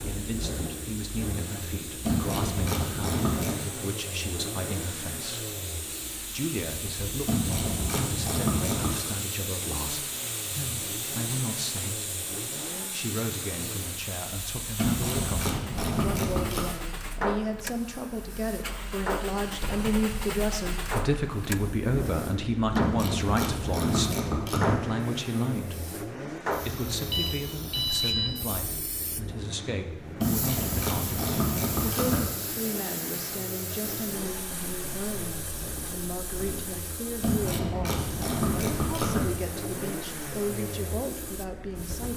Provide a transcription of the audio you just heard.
In an instant he was kneeling at her feet, grasping her hand, with which she was hiding her face. Julia, he said, looked at him. They said, "Anyway, we understand each other at last." "No, I will not say it." She rose again from her chair and took her hand away from him. He had some trouble to get it, for it lodged underneath the dresser. The difficulty would be over, and he might at once write to Florence in what language he liked. It would simply be an episode in his life, and his escape would not have been hard. The three men were standing just underneath the hanging garden, and Marguerite had a clear view of them all. They could possibly get to the beach or reach a boat without being sighted.